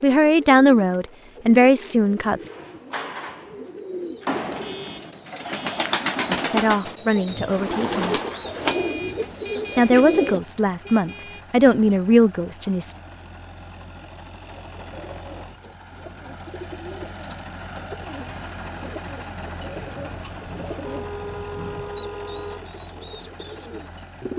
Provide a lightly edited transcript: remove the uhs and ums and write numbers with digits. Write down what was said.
We hurried down the road, and very soon caught and set off running to overtake him. Now there was a ghost last month. I don't mean a real ghost in his